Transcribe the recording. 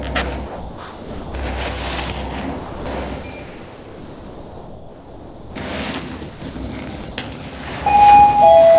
(no speech)